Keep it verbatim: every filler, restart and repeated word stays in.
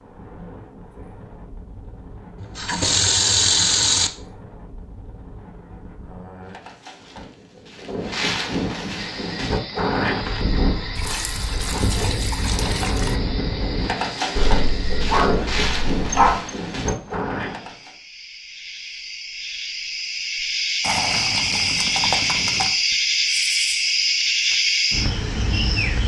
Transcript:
(no speech)